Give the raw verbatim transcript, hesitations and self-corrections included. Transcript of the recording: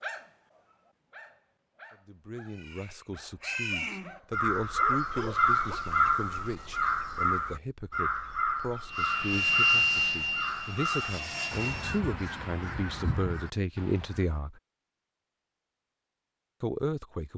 That the brilliant rascal succeeds, that the unscrupulous businessman becomes rich, and that the hypocrite prospers through his hypocrisy. In this account, only two of each kind of beast and bird are taken into the ark. So earthquake